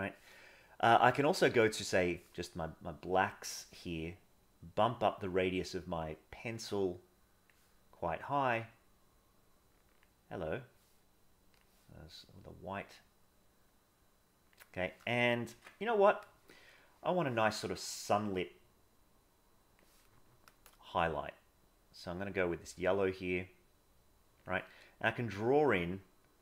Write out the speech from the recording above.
right? I can also go to, say, just my blacks here, bump up the radius of my pencil quite high. Hello. There's the white. Okay, and you know what? I want a nice sort of sunlit highlight. So I'm going to go with this yellow here, right? And I can draw in